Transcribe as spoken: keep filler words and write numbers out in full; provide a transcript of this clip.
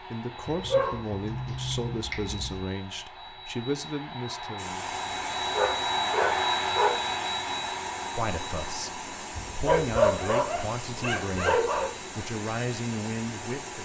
In the course of the morning which saw this business arranged, she visited Miss Tilney. Quite a fuss, pouring out a great quantity of rain, which a rising wind whipped